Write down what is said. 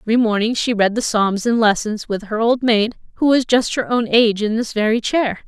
Every morning she read the Psalms and lessons with her old maid, who was just her own age in this very chair.